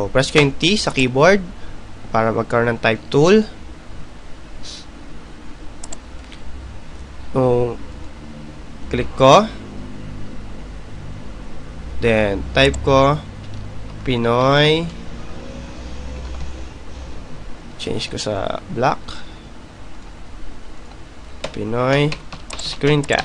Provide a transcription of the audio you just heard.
So, press ko yung T sa keyboard para magkaroon ng type tool. So, click ko. Then, type ko Pinoy. Change ko sa black. Pinoy screencast.